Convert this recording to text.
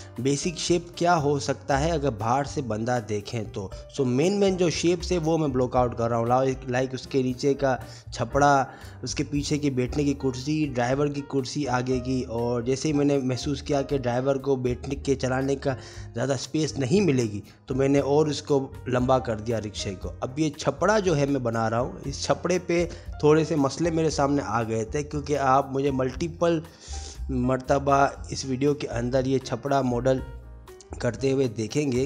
Basic shape क्या हो सकता है अगर बाहर से बंदा देखें तो। सो मेन जो शेप्स है वो मैं ब्लॉक आउट कर रहा हूँ, लाइक उसके नीचे का छपड़ा, उसके पीछे की बैठने की कुर्सी, ड्राइवर की कुर्सी आगे की। और जैसे ही मैंने महसूस किया कि ड्राइवर को बैठने के चलाने का ज़्यादा स्पेस नहीं मिलेगी तो मैंने और इसको लंबा कर दिया रिक्शे को। अब ये छपड़ा जो है मैं बना रहा हूँ, इस छपड़े पे थोड़े से मसले मेरे सामने आ गए थे, क्योंकि आप मुझे मल्टीपल मर्तबा इस वीडियो के अंदर ये छपड़ा मॉडल करते हुए देखेंगे